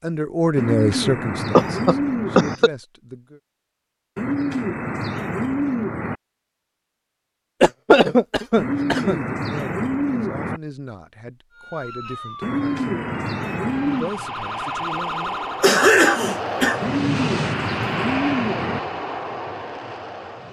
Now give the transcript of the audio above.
Under ordinary circumstances, she addressed the girl. As often as not, had quite a different criteria. Don't suppose that you will not know.